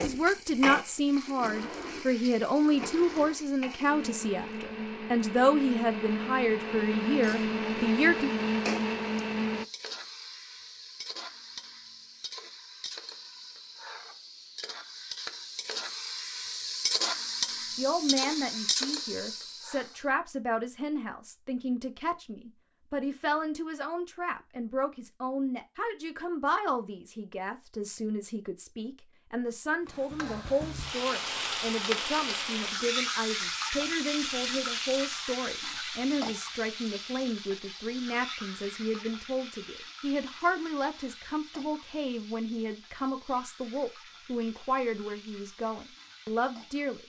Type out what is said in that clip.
His work did not seem hard, for he had only 2 horses and a cow to see after, and though he had been hired for a year, the year The old man that you see here set traps about his hen house, thinking to catch me, but he fell into his own trap and broke his own neck. "How did you come by all these?" he gasped as soon as he could speak, and the son told him the whole story, and of the promise he had given Ivy. Peter then told her the whole story, and of his striking the flames with the 3 napkins as he had been told to do. He had hardly left his comfortable cave when he had come across the wolf, who inquired where he was going. He loved dearly,